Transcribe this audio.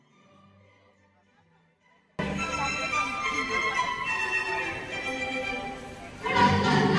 (no speech)